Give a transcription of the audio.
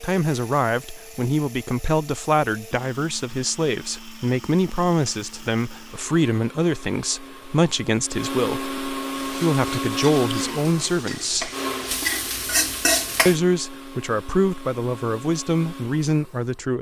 Time has arrived when he will be compelled to flatter divers of his slaves, and make many promises to them of freedom and other things, much against his will. He will have to cajole his own servants. Pleasures which are approved by the lover of wisdom and reason are the true